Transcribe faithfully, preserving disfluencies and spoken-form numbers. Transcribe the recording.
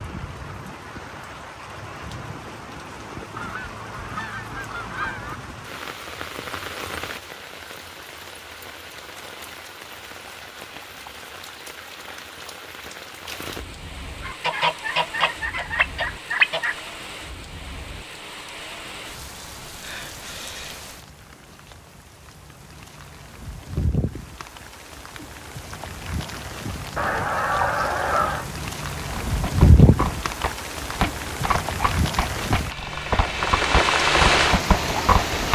(no speech)